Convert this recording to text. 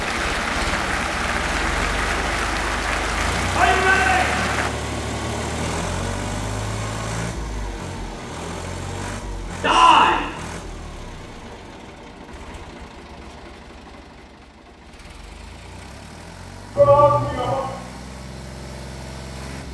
Die!